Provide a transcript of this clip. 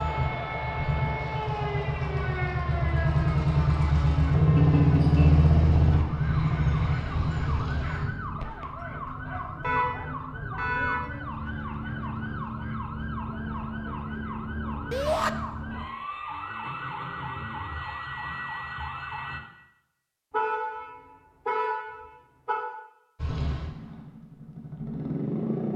(no speech)